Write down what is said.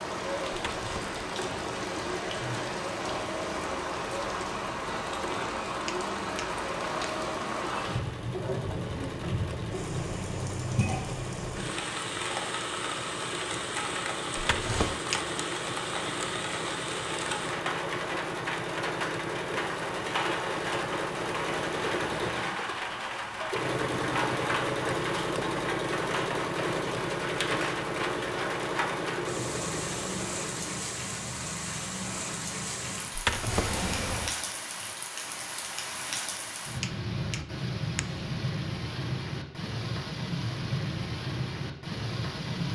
(no speech)